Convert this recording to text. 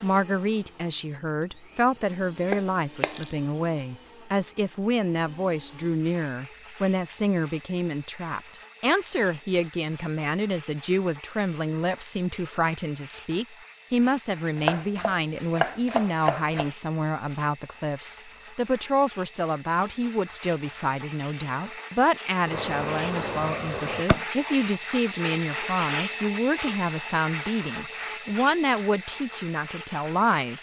Marguerite, as she heard, felt that her very life was slipping away, as if when that voice drew nearer, when that singer became entrapped. "Answer!" he again commanded as the Jew with trembling lips seemed too frightened to speak. He must have remained behind and was even now hiding somewhere about the cliffs. The patrols were still about, he would still be sighted, no doubt. "But," added Chauvelin with slow emphasis, "if you deceived me in your promise, you were to have a sound beating, one that would teach you not to tell lies.